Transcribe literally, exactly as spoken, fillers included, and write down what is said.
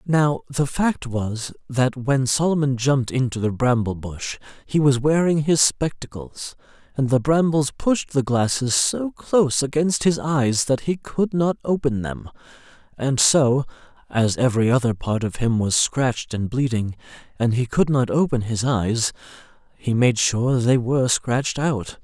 Now, the fact was that when Solomon jumped into the bramble bush, he was wearing his spectacles, and the brambles pushed the glasses so close against his eyes that he could not open them. And so, as every other part of him was scratched and bleeding, and he could not open his eyes, he made sure they were scratched out.